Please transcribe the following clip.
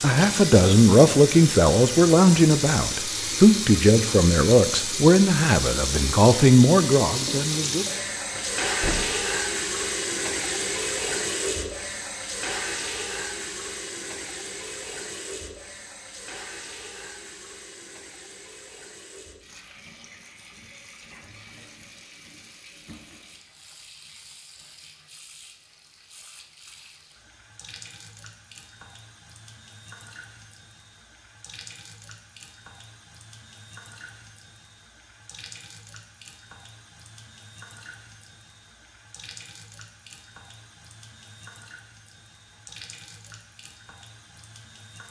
half a dozen rough-looking fellows were lounging about, who, to judge from their looks, were in the habit of engulfing more grog than was good.